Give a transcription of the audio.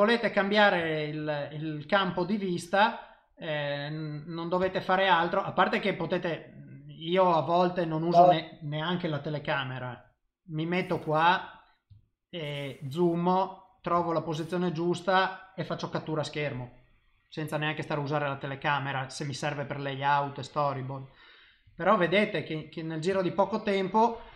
volete cambiare il campo di vista, non dovete fare altro, a parte che potete, io a volte non uso neanche la telecamera, mi metto qua e zoomo, trovo la posizione giusta e faccio cattura schermo, senza neanche stare a usare la telecamera se mi serve per layout e storyboard. Però vedete che nel giro di poco tempo